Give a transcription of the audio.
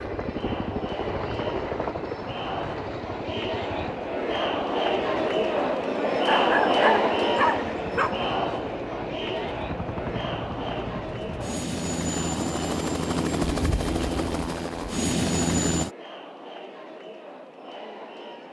(no speech)